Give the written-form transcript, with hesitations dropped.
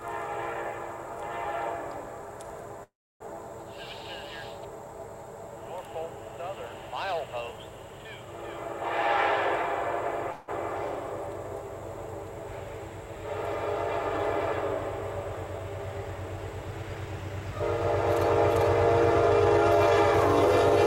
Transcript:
(no speech)